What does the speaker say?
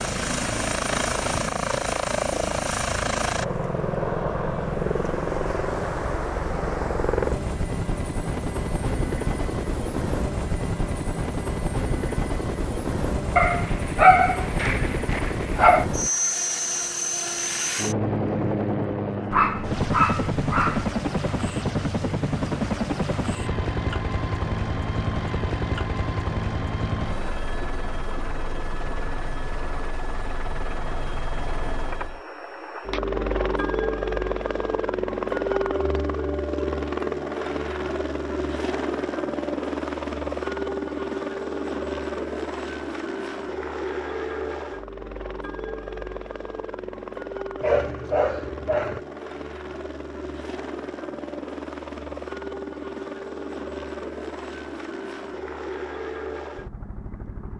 (no speech)